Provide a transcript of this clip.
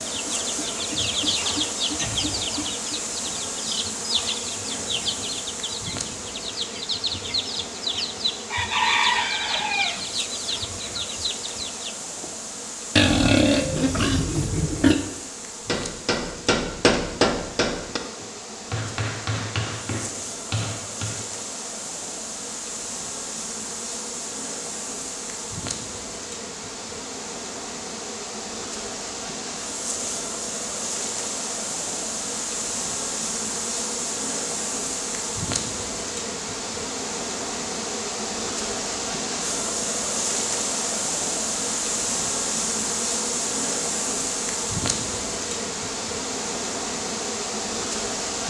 (no speech)